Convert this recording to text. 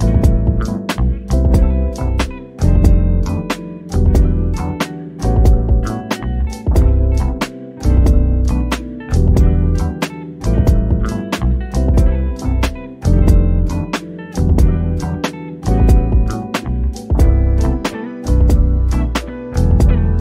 (no speech)